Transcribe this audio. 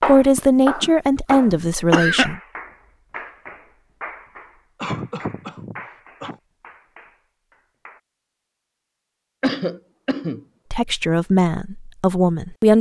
for it is the nature and end of this relation. Texture of man, of woman. We